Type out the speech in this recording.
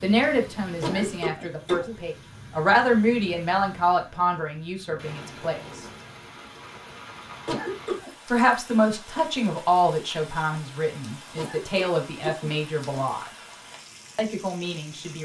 The narrative tone is missing after the first page, a rather moody and melancholic pondering usurping its place. Perhaps the most touching of all that Chopin has written is the tale of the F major ballade. Psychical meaning should be